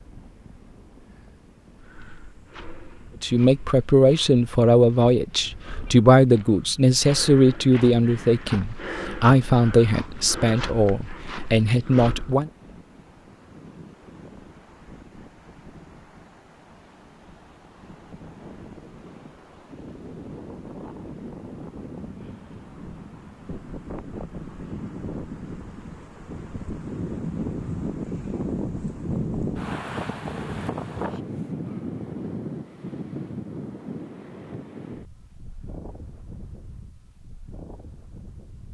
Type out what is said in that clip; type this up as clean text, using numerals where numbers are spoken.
To make preparation for our voyage, to buy the goods necessary to the undertaking, I found they had spent all, and had not one.